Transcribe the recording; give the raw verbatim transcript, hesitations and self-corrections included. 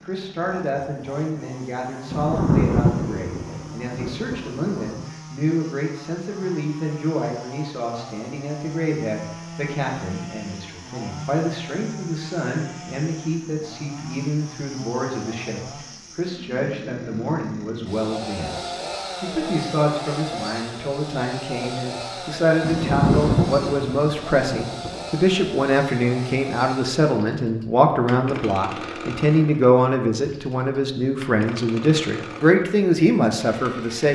Chris started up and joined the men gathered solemnly about the grave, and as he searched among them, knew a great sense of relief and joy when he saw standing at the gravehead the captain and Mister Finney. By the strength of the sun and the heat that seeped even through the boards of the ship, Chris judged that the morning was well advanced. He put these thoughts from his mind until the time came and decided to tackle what was most pressing. The bishop one afternoon came out of the settlement and walked around the block, intending to go on a visit to one of his new friends in the district. Great things he must suffer for the sake